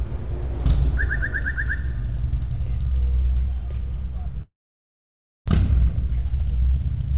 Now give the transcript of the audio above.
(no speech)